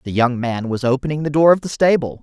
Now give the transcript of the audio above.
The young man was opening the door of the stable.